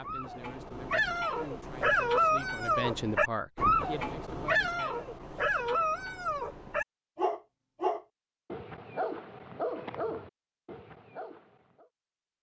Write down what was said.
Captains noticed a member trying to go to sleep on a bench in the park. He had fixed above his head.